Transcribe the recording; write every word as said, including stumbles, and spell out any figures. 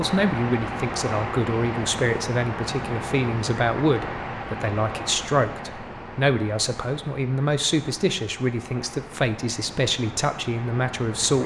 Nobody really thinks that our good or evil spirits have any particular feelings about wood, that they like it stroked. Nobody, I suppose, not even the most superstitious, really thinks that fate is especially touchy in the matter of salt